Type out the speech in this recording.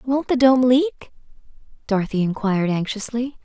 Won't the dome leak? Dorothy inquired anxiously.